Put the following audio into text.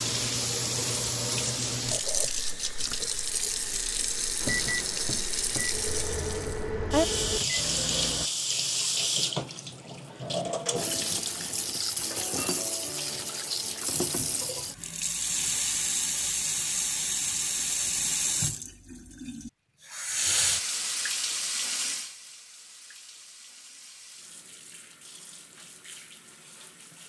(no speech)